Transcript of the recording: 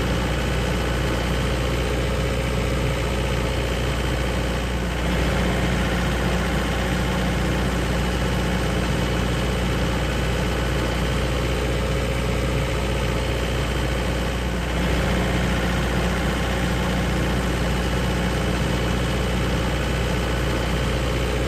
(no speech)